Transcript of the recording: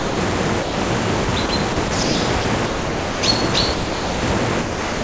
(no speech)